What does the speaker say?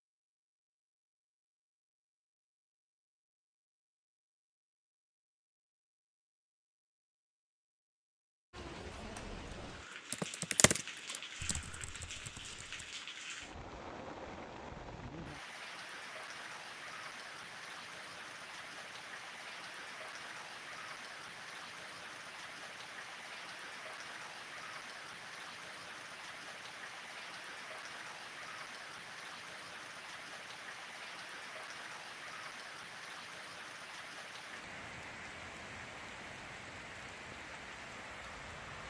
(no speech)